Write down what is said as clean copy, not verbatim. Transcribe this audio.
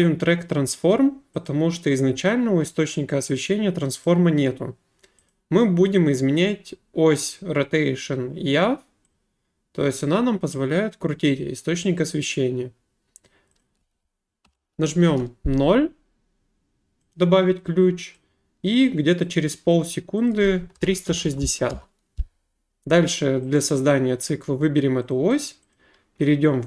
трек трансформ, потому что изначально у источника освещения трансформа нету. Мы будем изменять ось rotation YAV, то есть она нам позволяет крутить источник освещения. Нажмем 0, добавить ключ, и где-то через полсекунды 360. Дальше для создания цикла выберем эту ось, перейдем